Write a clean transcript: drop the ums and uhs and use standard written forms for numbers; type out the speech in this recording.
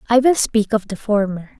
I will speak of the former.